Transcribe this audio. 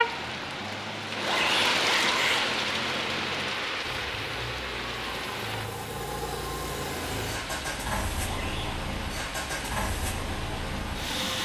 (no speech)